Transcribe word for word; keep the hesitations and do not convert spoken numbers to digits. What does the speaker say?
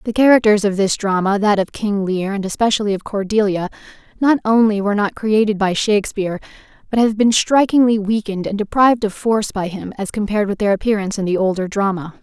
The characters of this drama, that of King Lear and especially of Cordelia, not only were not created by Shakespeare, but have been strikingly weakened and deprived of force by him as compared with their appearance in the older drama.